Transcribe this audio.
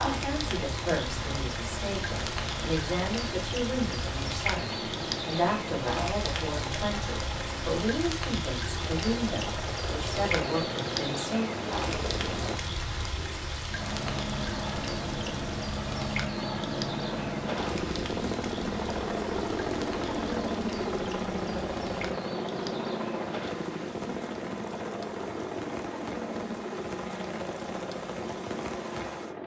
He fancied at first that he was mistaken, and examined the 2 windows on each side, and afterward all the 4 in front. But when he was convinced the window which several workmen had been so